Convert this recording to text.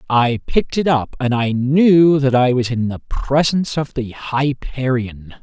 I picked it up, and I knew that I was in the presence of the Hyperion.